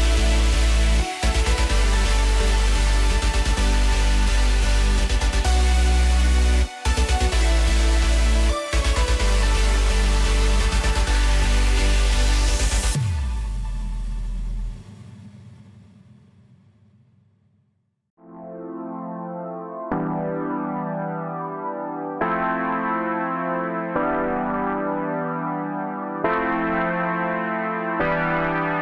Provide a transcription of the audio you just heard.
(no speech)